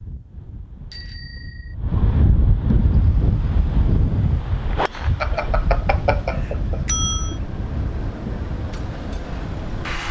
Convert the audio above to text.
(no speech)